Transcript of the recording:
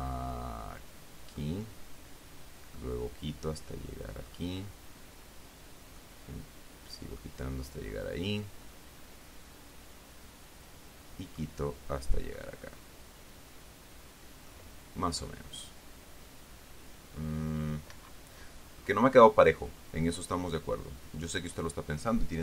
aquí, luego quito hasta llegar aquí, sigo quitando hasta llegar ahí y quito hasta llegar acá, más o menos. Que no me ha quedado parejo, en eso estamos de acuerdo. Yo sé que usted lo está pensando y tiene